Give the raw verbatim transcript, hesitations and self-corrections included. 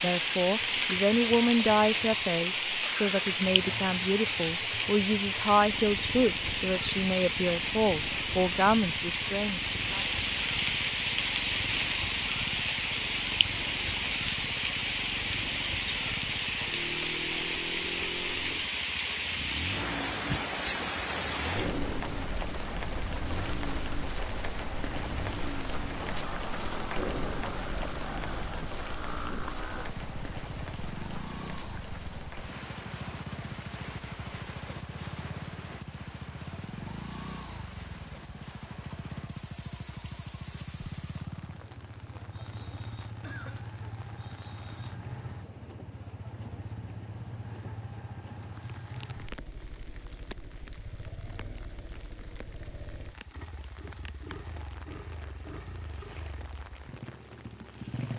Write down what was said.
Therefore, if any woman dyes her face so that it may become beautiful, or uses high-heeled boots so that she may appear tall, or garments with strings to cover.